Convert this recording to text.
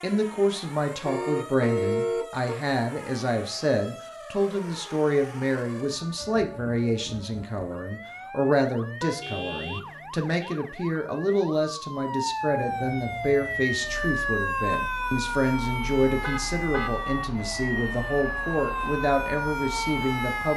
In the course of my talk with Brandon, I had, as I have said, told him the story of Mary with some slight variations in coloring, or rather discoloring, to make it appear a little less to my discredit than the bare-faced truth would have been. His friends enjoyed a considerable intimacy with the whole court without ever receiving the public